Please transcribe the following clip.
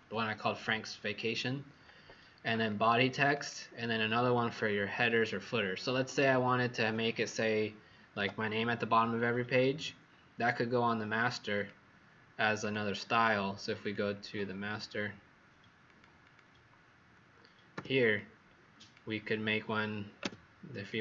the one I called Frank's Vacation, and then body text, and then another one for your headers or footers. So let's say I wanted to make it say like my name at the bottom of every page. That could go on the master as another style. So if we go to the master here, we could make one, if you